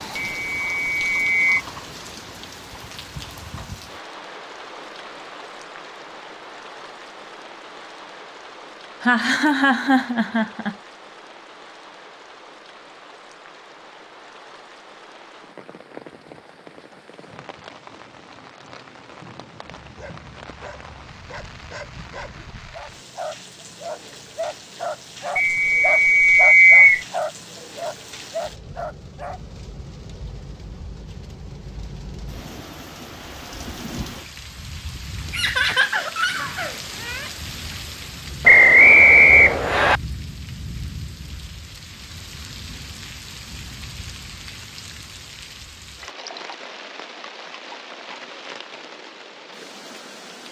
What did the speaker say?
Ha ha ha ha ha ha.